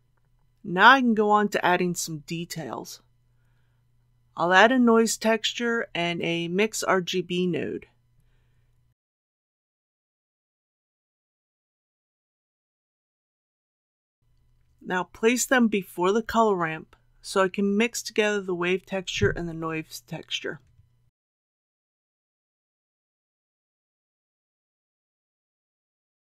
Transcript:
Now I can go on to adding some details. I'll add a noise texture and a mix RGB node. Now place them before the color ramp so I can mix together the wave texture and the noise texture.